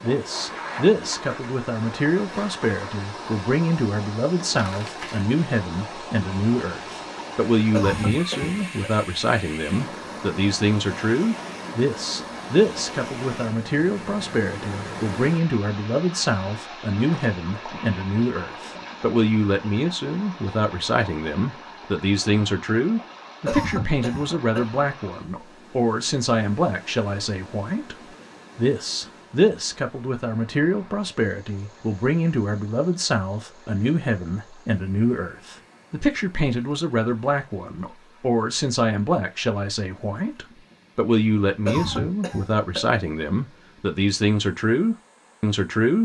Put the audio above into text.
This, coupled with our material prosperity, will bring into our beloved South a new heaven and a new earth. But will you let me assume, without reciting them, that these things are true? This, coupled with our material prosperity, will bring into our beloved South a new heaven and a new earth. But will you let me assume, without reciting them, that these things are true? The picture painted was a rather black one, or, since I am black, shall I say white? This, coupled with our material prosperity, will bring into our beloved South a new heaven and a new earth. The picture painted was a rather black one, or, since I am black, shall I say white? But will you let me assume, without reciting them, that these things are true?